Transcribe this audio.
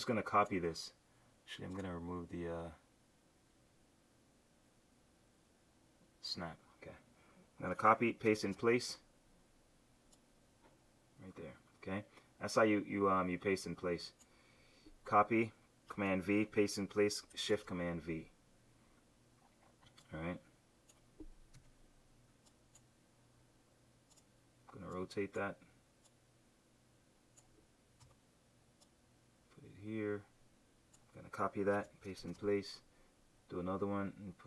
just going to copy this. Actually, I'm going to remove the snap. Okay. I'm going to copy, paste in place. Right there. Okay. That's how you paste in place. Copy, Command V, paste in place, Shift Command V. All right. I'm going to rotate that. Put it here. I'm going to copy that, paste in place, do another one, and put